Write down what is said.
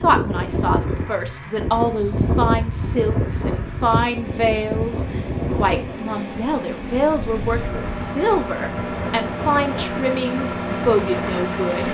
thought when I saw them first that all those fine silks and fine veils—why, Momzelle, their veils were worked with silver, and fine trimmings boded no good.